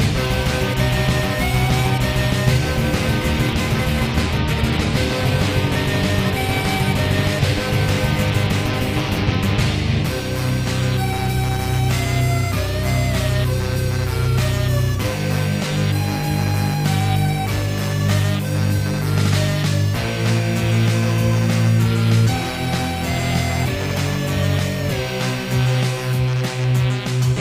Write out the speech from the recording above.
(no speech)